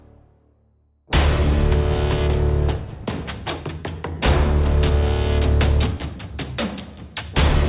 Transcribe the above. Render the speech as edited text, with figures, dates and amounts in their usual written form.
(no speech)